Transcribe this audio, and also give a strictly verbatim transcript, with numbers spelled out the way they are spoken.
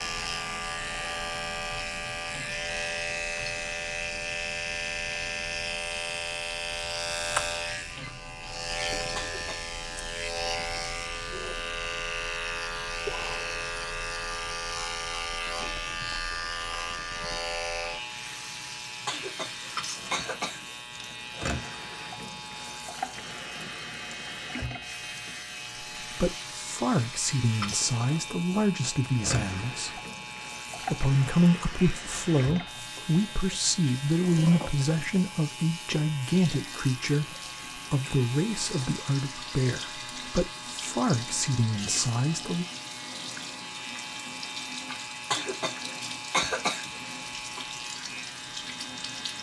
But far exceeding in size the largest of these animals. Upon coming up with the floe, we perceived that it was in the possession of a gigantic creature of the race of the Arctic bear, but far exceeding in size the